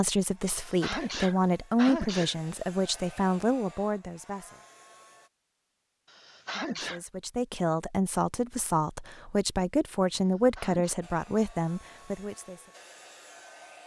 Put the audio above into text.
masters of this fleet, they wanted only provisions, of which they found little aboard those vessels. Horses which they killed and salted with salt, which by good fortune the woodcutters had brought with them, with which they